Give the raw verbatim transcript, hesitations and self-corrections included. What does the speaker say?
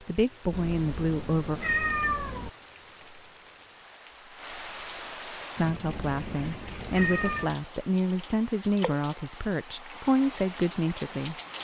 The big boy in the blue overalls could not help laughing, and with a slap that nearly sent his neighbor off his perch, Corny said good naturedly,